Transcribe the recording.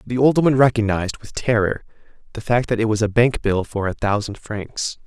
The old woman recognized with terror the fact that it was a bank bill for 1,000 francs.